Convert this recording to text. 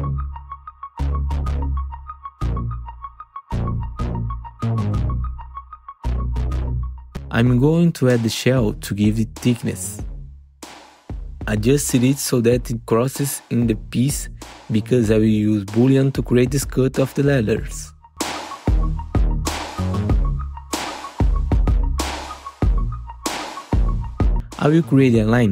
I'm going to add the shell to give it thickness. Adjust it so that it crosses in the piece because I will use bouillon to create this cut of the letters. I will create a line